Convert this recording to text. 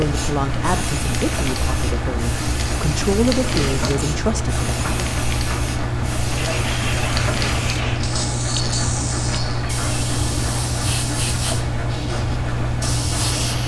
Blanc absence in Italy possible for you. Control of affairs was entrusted to them.